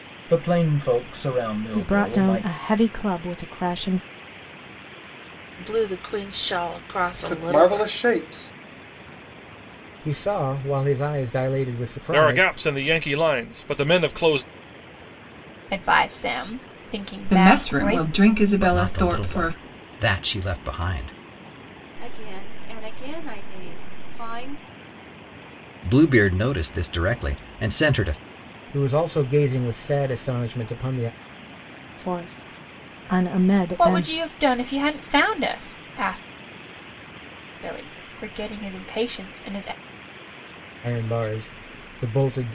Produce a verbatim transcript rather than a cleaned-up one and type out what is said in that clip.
The plain folks around Millville. He brought down might... a heavy club with a crashing. Blew the queen's shawl across a little. Marvelous shapes. He saw, while his eyes dilated with surprise. There are gaps in the Yankee lines, but the men have closed. Advised Sam, thinking the back, mess room right? will drink Isabella Thorpe for a... that she left behind. Again and again I need pine. Bluebeard noticed this directly and sent her to... Who was also gazing with sad astonishment upon the... Force. On Ahmed. What and... would you have done if you hadn't found us? Asked Billy, forgetting his impatience and his... iron bars, the bolted